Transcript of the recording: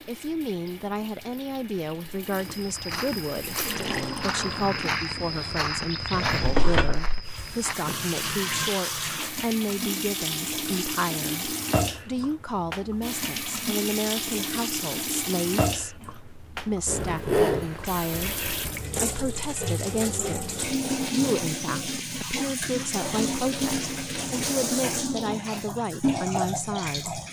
If you mean that I had any idea with regard to Mr. Goodwood, but she faltered before her friend's implacable glitter, this document proved short and may be given entire. Do you call the domestics of an American household slaves? Miss Stackpole inquired. I protested against it. You, in fact, appeared to accept my protest and to admit that I had the right on my side.